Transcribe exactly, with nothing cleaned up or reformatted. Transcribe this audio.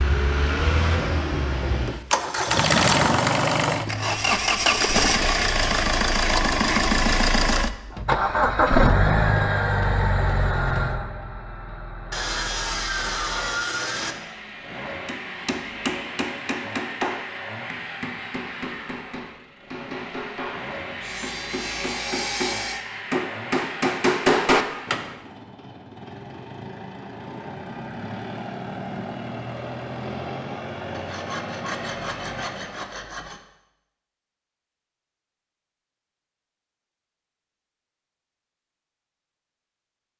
(no speech)